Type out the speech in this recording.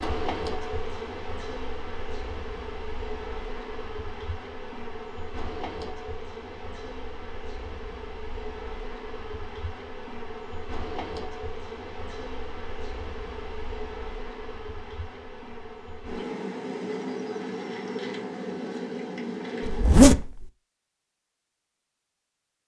(no speech)